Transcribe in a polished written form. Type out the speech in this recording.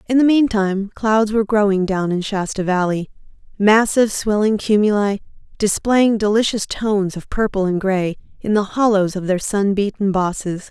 In the meantime, clouds were growing down in Shasta Valley, massive swelling cumuli displaying delicious tones of purple and gray in the hollows of their sun-beaten bosses.